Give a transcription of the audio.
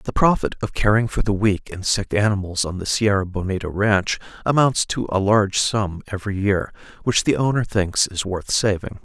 The profit of caring for the weak and sick animals on the Sierra Bonita Ranch amounts to a large sum every year, which the owner thinks is worth saving.